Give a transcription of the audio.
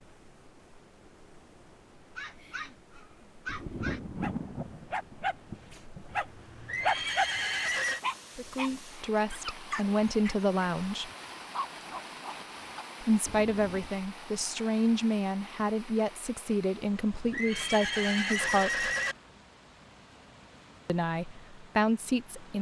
Quickly dressed and went into the lounge. In spite of everything, this strange man hadn't yet succeeded in completely stifling his heart. And I found seats in